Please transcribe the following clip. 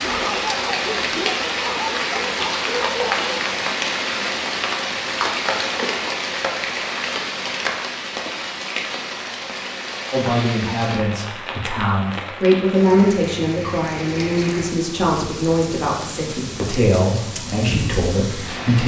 By the inhabitants of the town. Great were the lamentation and the cry when they knew this mischance was noised about the city. The tale, as she told it,